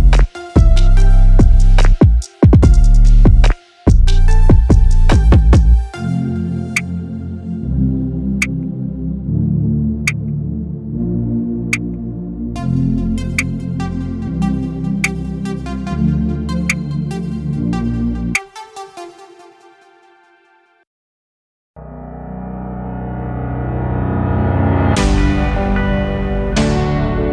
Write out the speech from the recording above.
(no speech)